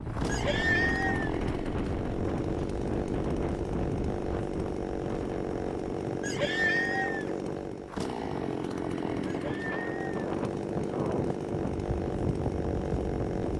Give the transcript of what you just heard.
(no speech)